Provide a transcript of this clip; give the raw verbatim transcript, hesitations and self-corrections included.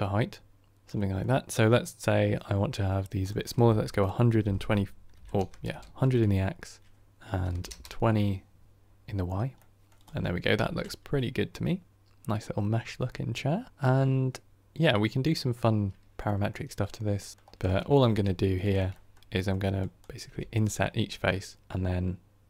for height, something like that. So let's say I want to have these a bit smaller. Let's go one hundred twenty, or yeah, one hundred in the X and twenty in the Y. And there we go. That looks pretty good to me. Nice little mesh looking chair. And yeah, we can do some fun parametric stuff to this. But all I'm going to do here is I'm going to basically inset each face and then